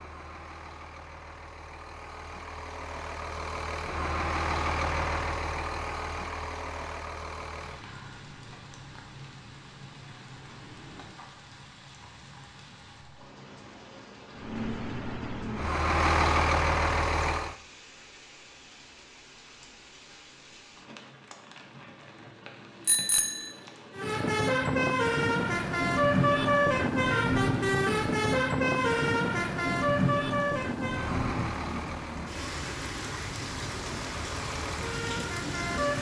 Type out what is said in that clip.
(no speech)